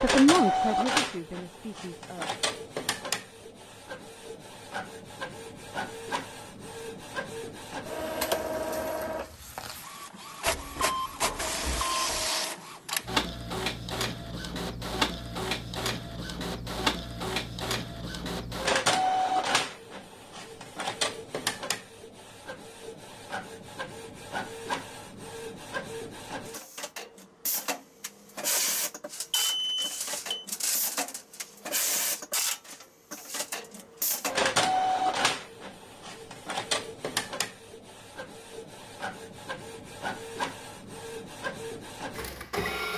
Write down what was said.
But the monks had no issues in the species Earth.